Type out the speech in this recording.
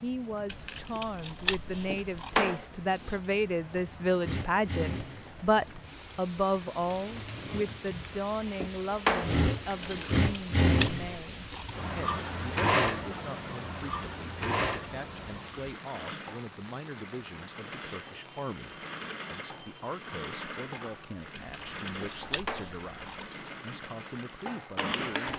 He was charmed with the native taste that pervaded this village pageant, but, above all, with the dawning loveliness of the greenness of May. Hence, Wesley was not unfrequently able to catch and slay off one of the minor divisions of the Turkish army. Hence, the arkos, or the volcanic ash, from which slates are derived. Hence, costume replete by the words